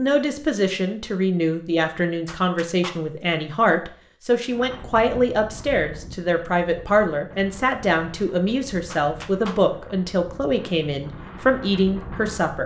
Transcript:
no disposition to renew the afternoon's conversation with Annie Hart, so she went quietly upstairs to their private parlor and sat down to amuse herself with a book until Chloe came in from eating her supper.